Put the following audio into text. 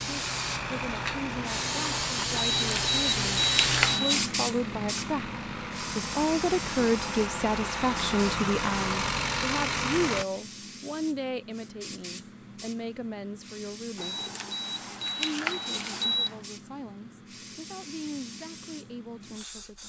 We're going to season our craft with dried Neapolitan, close followed by a crack, is all that occurred to give satisfaction to the eye. Perhaps you will one day imitate me and make amends for your rudeness. One noted the intervals of silence without being exactly able to interpret them.